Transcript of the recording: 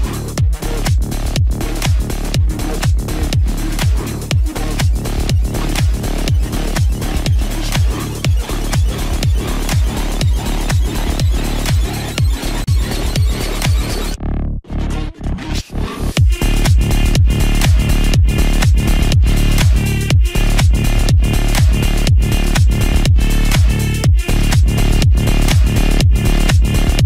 (no speech)